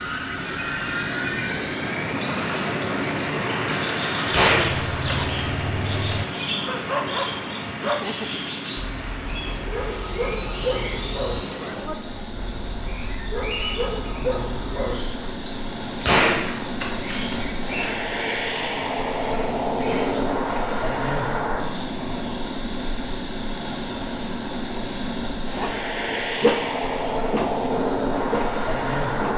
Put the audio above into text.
(no speech)